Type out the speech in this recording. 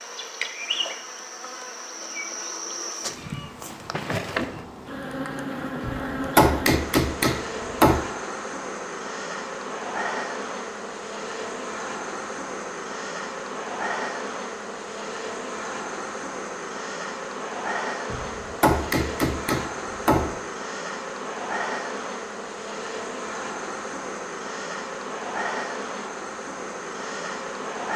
(no speech)